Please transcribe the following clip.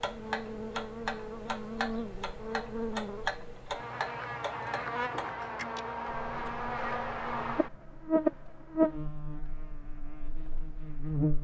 (no speech)